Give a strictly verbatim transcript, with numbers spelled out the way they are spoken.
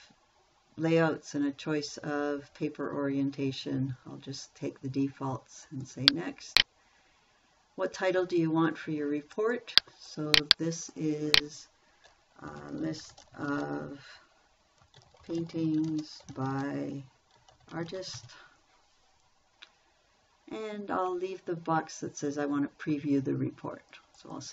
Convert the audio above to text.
layouts and a choice of paper orientation. I'll just take the defaults and say next. What title do you want for your report? So this is a list of paintings by artist. And I'll leave the box that says I want to preview the report. So I'll say